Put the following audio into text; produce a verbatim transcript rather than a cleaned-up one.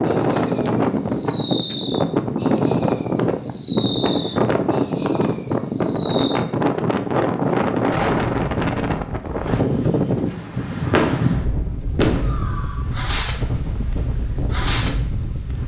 (no speech)